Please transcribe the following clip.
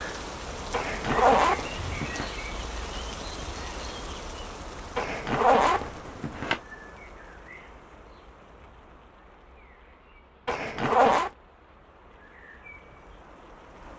(no speech)